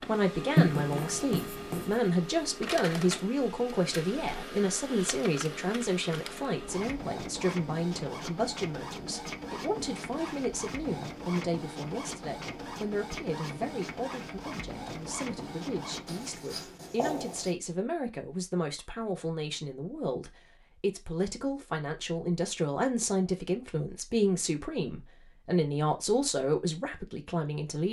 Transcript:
When I began my long sleep, man had just begun his real conquest of the air in a sudden series of transoceanic flights in airplanes driven by internal combustion motors. It wanted 5 minutes at noon on the day before yesterday, when there appeared a very odd-looking object on the summit of the ridge eastward. The United States of America was the most powerful nation in the world, its political, financial, industrial and scientific influence being supreme, and in the arts also it was rapidly climbing into leadership.